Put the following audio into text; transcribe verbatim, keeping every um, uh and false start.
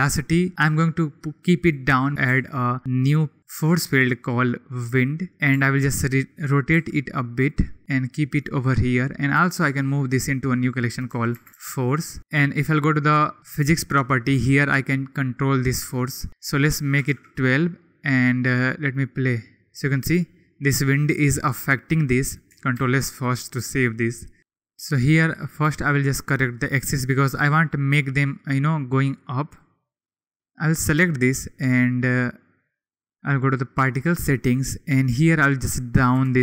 velocity, I'm going to keep it down, add a new force field called wind, and I will just rotate it a bit and keep it over here. And also I can move this into a new collection called force. And if I'll go to the physics property, here I can control this force. So let's make it twelve, and uh, let me play. So you can see this wind is affecting this. Control S first to save this. So here first I will just correct the axis because I want to make them, you know, going up. I will select this and uh, I'll go to the particle settings, and here I'll just down this